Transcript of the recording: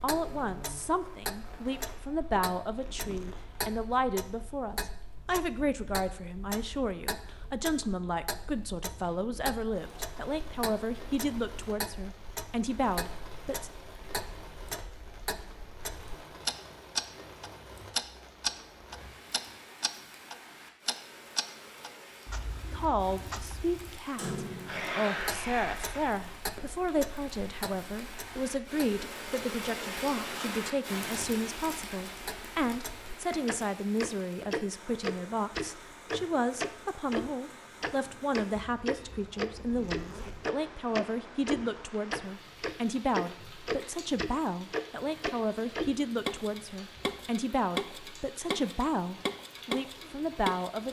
All at once, something leaped from the bough of a tree and alighted before us. I have a great regard for him, I assure you. A gentleman-like, good sort of fellow as ever lived. At length, however, he did look towards her, and he bowed, but... called Sweet Cat. Oh, Sarah. Before they parted, however, it was agreed that the projected walk should be taken as soon as possible, and, setting aside the misery of his quitting their box, she was, upon the whole, left one of the happiest creatures in the world. At length, however, he did look towards her, and he bowed, but such a bow. At length, however, he did look towards her, and he bowed, but such a bow leaped from the bough of a